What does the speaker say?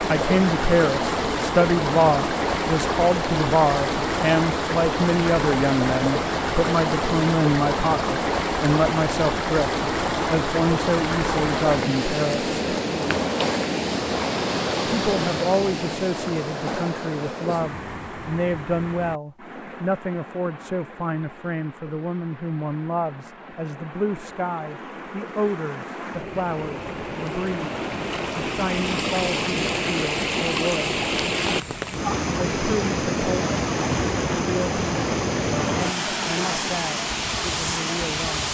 I came to Paris, studied law, was called to the bar, and, like many other young men, put my diploma in my pocket, and let myself drift, as one so easily does in Paris. People have always associated the country with love, and they have done well. Nothing affords so fine a frame for the woman whom one loves as the blue sky, the odors, the flowers, the breeze, the shining quality of field or wood. As Trudy had told me, the real beauty, and I must add, it was a real one.